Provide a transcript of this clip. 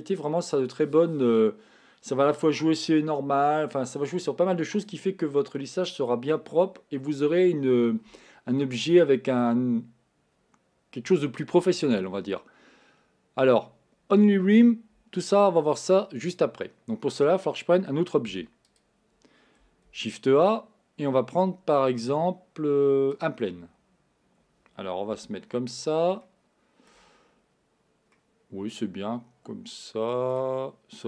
Vraiment, ça a de très bonnes... ça va à la fois jouer sur normal, enfin ça va jouer sur pas mal de choses qui fait que votre lissage sera bien propre et vous aurez un objet avec quelque chose de plus professionnel, on va dire. Alors, Only Rim, tout ça, on va voir ça juste après. Donc pour cela, il va falloir que je prenne un autre objet. Shift A, et on va prendre par exemple un plane. Alors on va se mettre comme ça. Oui, c'est bien, comme ça.